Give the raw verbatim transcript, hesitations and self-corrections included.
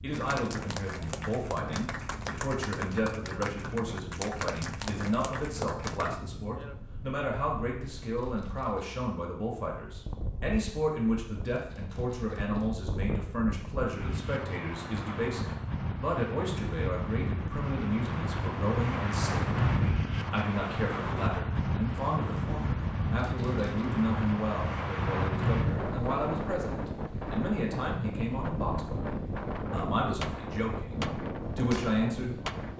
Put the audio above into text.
It is idle to compare them with bullfighting. The torture and death of the wretched horses in bullfighting is enough of itself to blast the sport, no matter how great the skill and prowess shown by the bullfighters. Any sport in which the death and torture of animals is made to furnish pleasure to the spectators is debasing. But at Oyster Bay are great and permanent amusements for rowing and sailing. I do not care for the latter, and am fond of the former. Afterward I grew to know him well, both while he was governor and while I was president, and many a time he came on in box boat. Um, I was only joking. To which I answered,